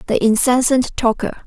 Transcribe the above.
the incessant talker.